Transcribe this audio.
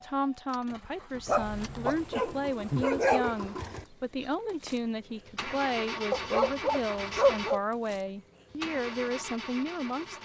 Tom Tom the Piper's son learned to play when he was young, but the only tune that he could play was "Over the Hills and Far Away." Here there is something new amongst